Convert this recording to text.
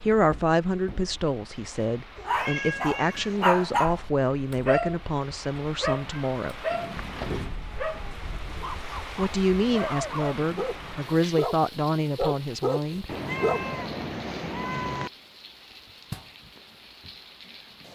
"Here are 500 pistoles," he said, "and if the action goes off well, you may reckon upon a similar sum tomorrow." "What do you mean?" asked Milburgh, a grisly thought dawning upon his mind.